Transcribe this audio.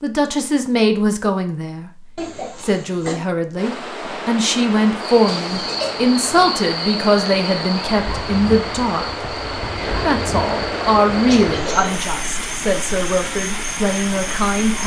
"The Duchess's maid was going there," said Julie hurriedly, and she went for me, insulted because they had been kept in the dark. "That's all are really unjust," said Sir Wilfrid, laying a kind